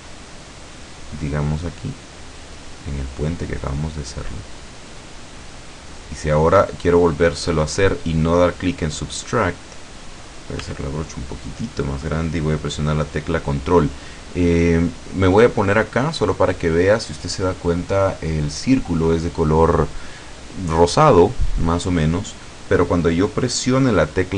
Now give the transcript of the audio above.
digamos aquí, en el puente que acabamos de hacerlo. Y si ahora quiero volvérselo a hacer y no dar clic en Subtract, voy a hacer la brocha un poquitito más grande y voy a presionar la tecla Control. Me voy a poner acá solo para que vea. Si usted se da cuenta, el círculo es de color rosado más o menos, pero cuando yo presione la tecla